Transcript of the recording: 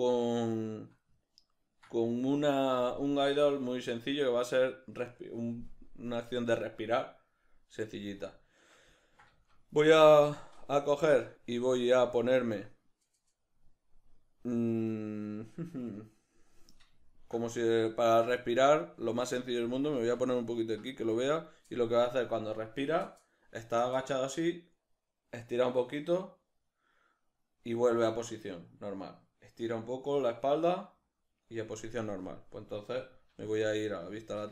un idle muy sencillo que va a ser una acción de respirar sencillita. Voy a coger y voy a ponerme como si para respirar, lo más sencillo del mundo. Me voy a poner un poquito aquí que lo vea, y lo que va a hacer cuando respira, está agachado así, estira un poquito y vuelve a posición normal. Estira un poco la espalda y a posición normal. Pues entonces me voy a ir a la vista lateral.